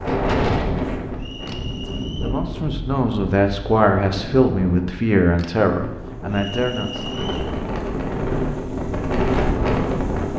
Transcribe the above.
The monstrous nose of that squire has filled me with fear and terror, and I dare not sleep.